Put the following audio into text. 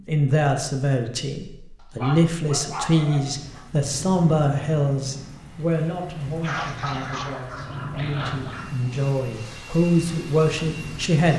in their severity. The leafless trees, the somber hills were not home to have only to enjoy, whose worship she had